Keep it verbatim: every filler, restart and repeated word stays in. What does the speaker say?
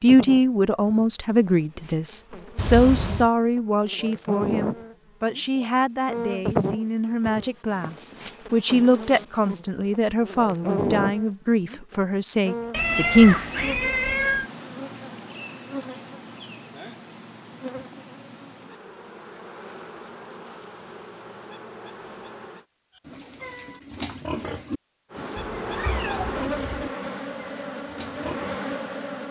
Beauty would almost have agreed to this, so sorry was she for him; but she had that day seen in her magic glass, which she looked at constantly, that her father was dying of grief for her sake. The King